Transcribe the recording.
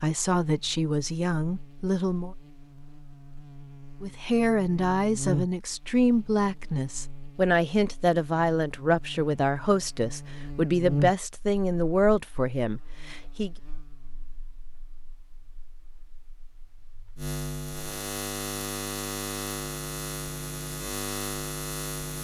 I saw that she was young, little more, with hair and eyes of an extreme blackness. When I hint that a violent rupture with our hostess would be the best thing in the world for him, he